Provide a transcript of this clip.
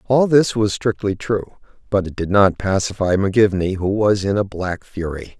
All this was strictly true, but it did not pacify McGivney, who was in a black fury.